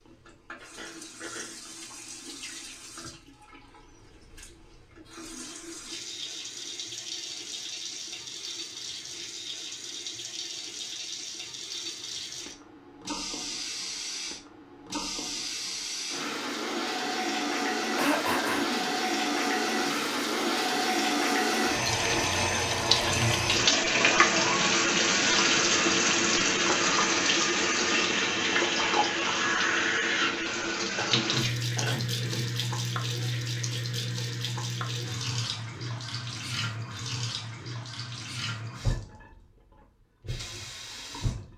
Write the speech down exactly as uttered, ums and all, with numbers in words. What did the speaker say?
(no speech)